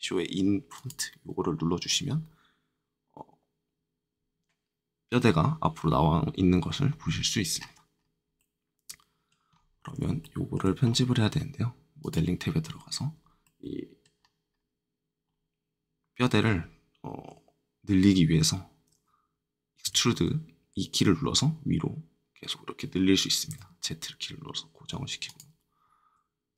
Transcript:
쇼의 인 폰트 요거를 눌러주시면 뼈대가 앞으로 나와 있는 것을 보실 수 있습니다. 그러면 요거를 편집을 해야 되는데요. 모델링 탭에 들어가서 이 뼈대를 늘리기 위해서 익스트루드 이 키를 눌러서 위로 계속 이렇게 늘릴 수 있습니다. Z 키를 눌러서 고정을 시키고